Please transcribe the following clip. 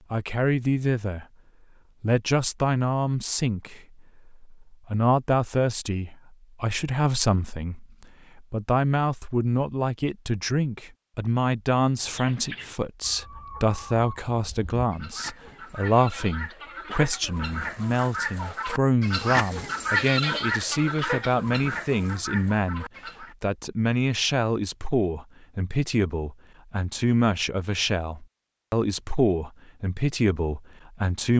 I carry thee thither. Let just thine arm sink. And art thou thirsty, I should have something, but thy mouth would not like it to drink. At my dance-frantic foot doth thou cast a glance, a laughing, questioning, melting, thrown glance. Again, it deceiveth about many things in man, that many a shell is poor and pitiable, and too much of a shell is poor and pitiable, and too